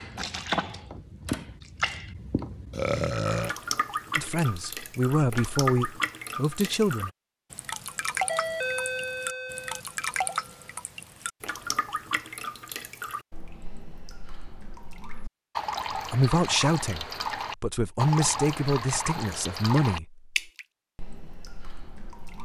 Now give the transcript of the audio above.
With friends we were before we moved to children. And without shouting, but with unmistakable distinctness of money.